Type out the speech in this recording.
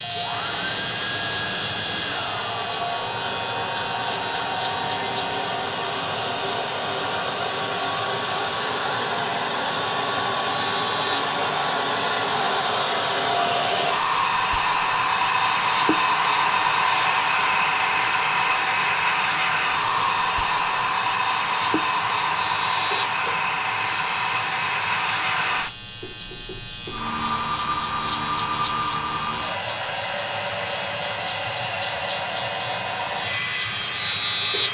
(no speech)